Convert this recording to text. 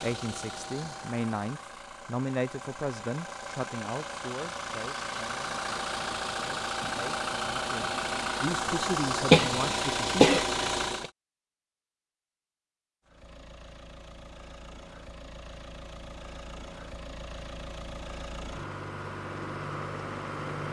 1860, May 9th. Nominated for president, shutting out sewers, These two cities have been washed with the sea.